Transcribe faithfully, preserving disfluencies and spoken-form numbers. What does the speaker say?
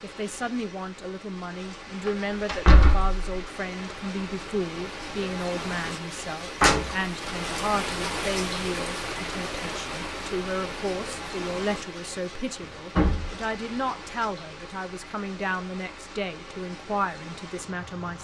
If they suddenly want a little money and remember that their father's old friend can be befooled, being an old man himself, and tender-hearted, they yield to temptation. To her, of course, for your letter was so pitiable, but I did not tell her that I was coming down the next day to inquire into this matter myself.